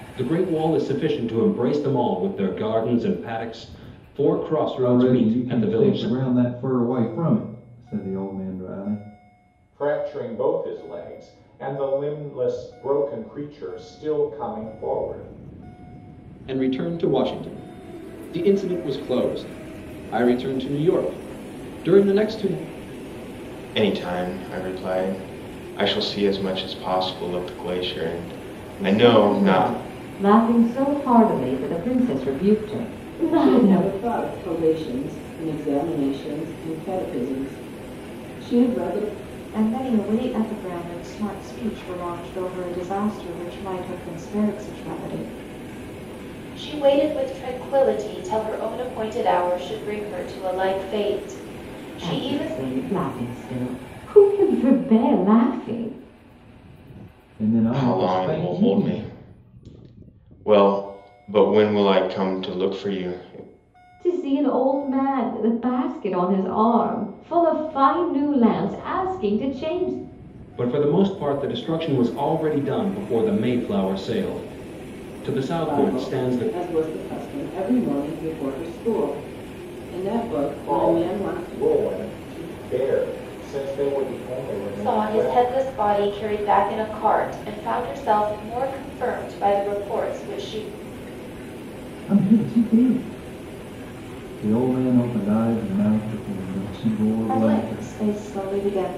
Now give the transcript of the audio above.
The Great Wall is sufficient to embrace them all with their gardens and paddocks. 4 crossroads meet at the village. Around that fur away from it, said the old man dryly. Fracturing both his legs, and the limbless, broken creature still coming forward. And returned to Washington. The incident was closed. I returned to New York. During the next 2 Anytime, I replied. I shall see as much as possible of the glacier, and I know not. Laughing so heartily that the princess rebuked her. She had never thought of collations and examinations and catechisms. She had rather... And many a witty epigram and smart speech were launched over a disaster which might have been spared such remedy. She waited with tranquility till her own appointed hour should bring her to a like fate. She even... laughing still. Who can forbear laughing? And then how long it will hold me? Well, but when will I come to look for you? To see an old man with a basket on his arm, full of fine new lamps, asking to change. But for the most part, the destruction was already done before the Mayflower sailed. To the southward stands the... As was the custom, every morning before her school. In that book, when a man wanted to roll and bear, since they were the only saw his headless body carried back in a cart, and found herself more confirmed by the reports which she... I'm here to see you. The old man opened eyes and mouth before she bore away. His face slowly began